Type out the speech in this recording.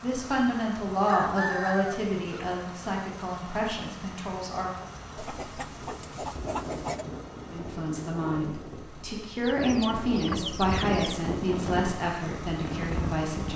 This fundamental law of the relativity of psychical impressions controls our influence of the mind. To cure amorphinist by Hyacinthe needs less effort than to cure him by suggestion.